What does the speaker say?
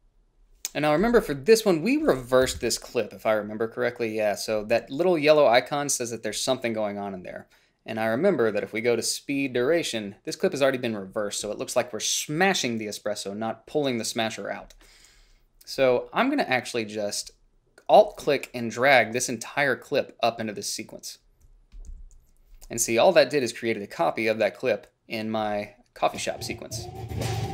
And now remember, for this one, we reversed this clip, if I remember correctly. Yeah, so that little yellow icon says that there's something going on in there. And I remember that if we go to speed duration, this clip has already been reversed, so it looks like we're smashing the espresso, not pulling the smasher out. So I'm going to actually just Alt-click and drag this entire clip up into this sequence. And see, all that did is created a copy of that clip in my coffee shop sequence.